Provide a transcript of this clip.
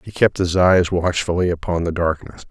He kept his eyes watchfully upon the darkness.